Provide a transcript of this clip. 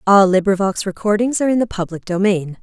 All LibriVox recordings are in the public domain.